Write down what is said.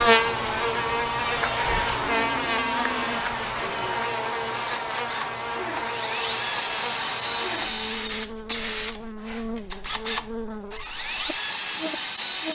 (no speech)